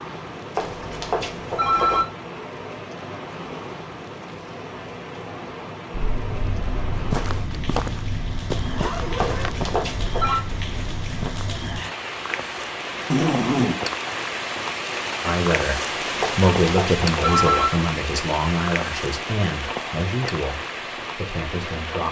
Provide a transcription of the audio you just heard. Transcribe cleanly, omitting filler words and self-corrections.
Eyelighter. Mowgli looked at him lazily from under his long eyelashes, and, as usual, the panther's head dropped.